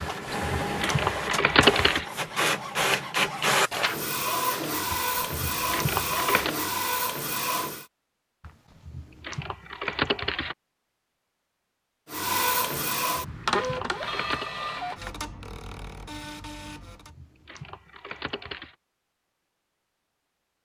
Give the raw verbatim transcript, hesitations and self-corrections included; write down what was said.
(no speech)